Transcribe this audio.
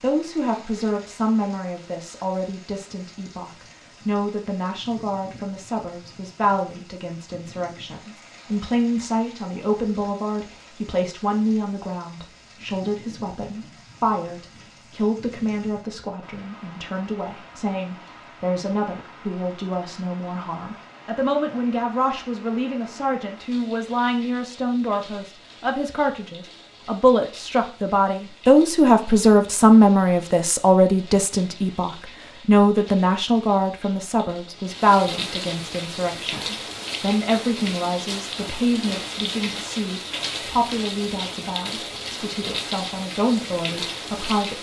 Those who have preserved some memory of this already distant epoch know that the National Guard from the suburbs was valiant against insurrection. In plain sight, on the open boulevard, he placed one knee on the ground, shouldered his weapon, fired, killed the commander of the squadron, and turned away, saying, "There's another who will do us no more harm." At the moment when Gavroche was relieving a sergeant who was lying near a stone doorpost of his cartridges, a bullet struck the body. Those who have preserved some memory of this already distant epoch know that the National Guard from the suburbs was valiant against insurrection. Then everything rises, the pavements begin to see, popular redoubts abound, institute itself on its own authority, a private